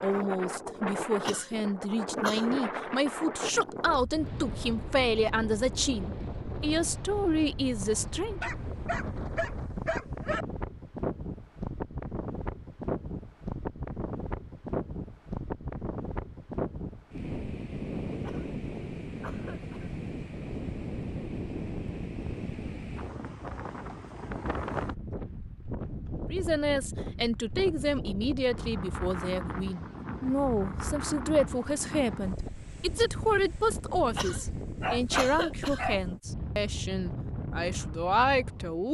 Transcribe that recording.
Almost before his hand reached my knee, my foot shot out and took him fairly under the chin. Your story is strange. Prisoners, and to take them immediately before their queen. No, something dreadful has happened. It's that horrid post office. And she wrung her hands. I should like to